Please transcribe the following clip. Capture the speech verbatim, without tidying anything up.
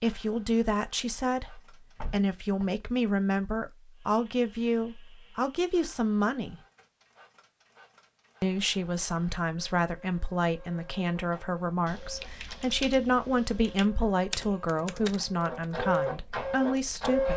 "If you'll do that," she said, "and if you'll make me remember, I'll give you I'll give you some money." She knew she was sometimes rather impolite in the candor of her remarks, and she did not want to be impolite to a girl who was not unkind, only stupid.